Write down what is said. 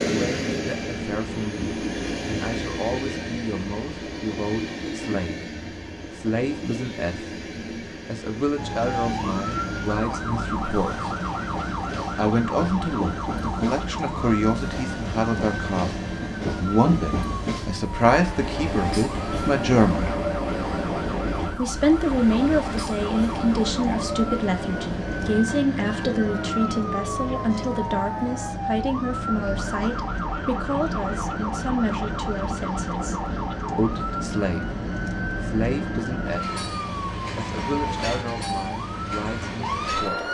let everything be, and I shall always be your most devoted slave. Slave with an S. As a village elder of mine writes in his reports. I went often to look at the collection of curiosities in Heidelberg Castle, but one day I surprised the keeper of it with my German. We spent the remainder of the day in a condition of stupid lethargy, gazing after the retreating vessel until the darkness, hiding her from our sight, recalled us in some measure to our senses. Quoted slave. Slave with an S. As a village elder of mine writes in his report.